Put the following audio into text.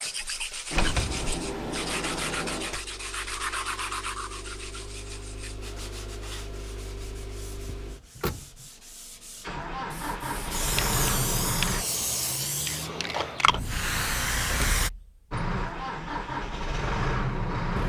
(no speech)